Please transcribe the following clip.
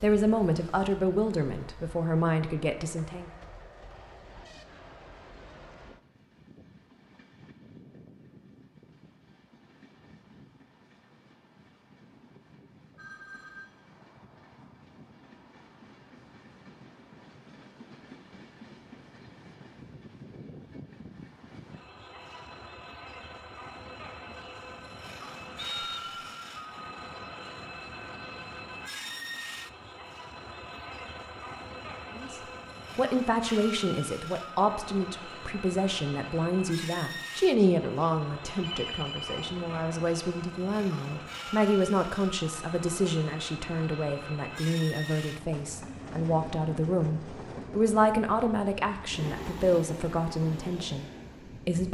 There was a moment of utter bewilderment before her mind could get disentangled. What infatuation is it? What obstinate prepossession that blinds you to that? She and he had a long, attempted conversation while I was away speaking to the landlord. Maggie was not conscious of a decision as she turned away from that gloomy, averted face and walked out of the room. It was like an automatic action that fulfills a forgotten intention. Is it